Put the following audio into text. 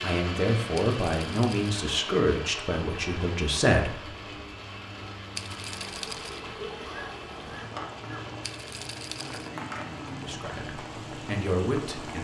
I am therefore by no means discouraged by what you have just said. And your wit